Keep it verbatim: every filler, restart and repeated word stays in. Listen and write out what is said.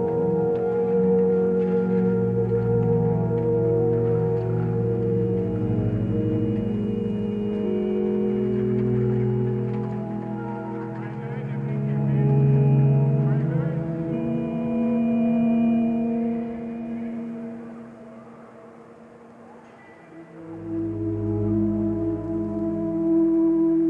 (no speech)